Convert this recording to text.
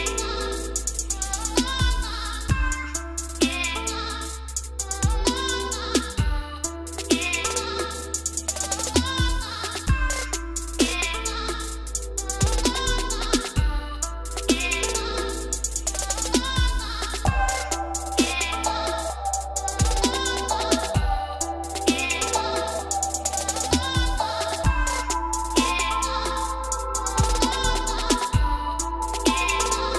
(no speech)